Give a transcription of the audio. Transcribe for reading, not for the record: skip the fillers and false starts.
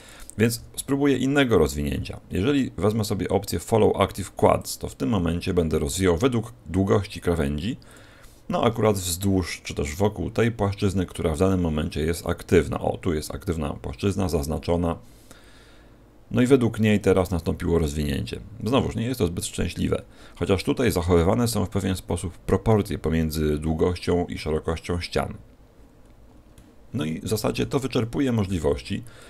Więc spróbuję innego rozwinięcia. Jeżeli wezmę sobie opcję Follow Active Quads, to w tym momencie będę rozwijał według długości krawędzi, no akurat wzdłuż czy też wokół tej płaszczyzny, która w danym momencie jest aktywna. O, tu jest aktywna płaszczyzna zaznaczona. No i według niej teraz nastąpiło rozwinięcie. Znowuż nie jest to zbyt szczęśliwe, chociaż tutaj zachowywane są w pewien sposób proporcje pomiędzy długością i szerokością ścian. No i w zasadzie to wyczerpuje możliwości,